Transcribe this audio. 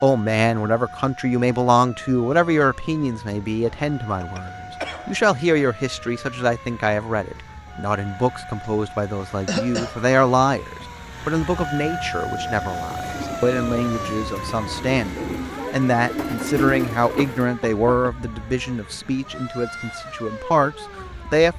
O man, whatever country you may belong to, whatever your opinions may be, attend to my words. You shall hear your history such as I think I have read it, not in books composed by those like you, for they are liars, but in the book of nature, which never lies, but in languages of some standing, and that, considering how ignorant they were of the division of speech into its constituent parts, they have